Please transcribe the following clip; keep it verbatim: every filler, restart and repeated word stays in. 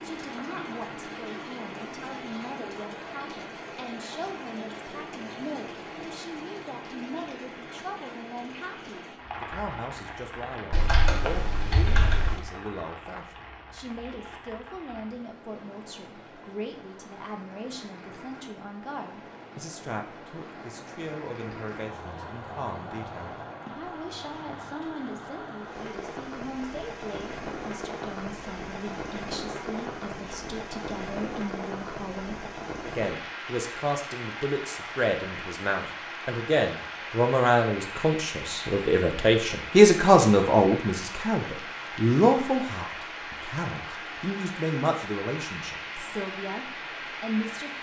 She did not want to go in and tell her mother what had happened and show her Miss Catherine's note, for she knew that her mother would be troubled and unhappy. The cowhouse is just where I want it. All, all you have to do is a little old-fashioned. She made a skillful landing at Fort Moultrie, greatly to the admiration of the sentry on guard. Missus Strap took this trio of interrogations in calm detail. "I wish I had someone to send with you to see you home safely," Mister Holmes said a little anxiously as they stood together in the little hallway. Again he was casting the bullets of bread into his mouth, and again Romoran was conscious of irritation. "He is a cousin of old Missus Calvert. Lawful heart. Talent. Didn't used to make much of the relationship." Sylvia and Mister